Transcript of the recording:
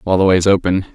while the way is open.